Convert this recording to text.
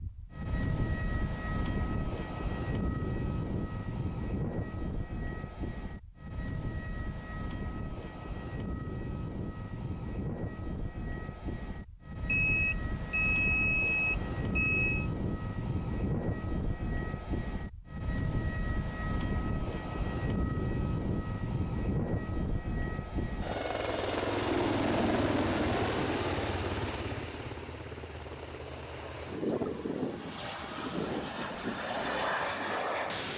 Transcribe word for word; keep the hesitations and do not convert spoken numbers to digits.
(no speech)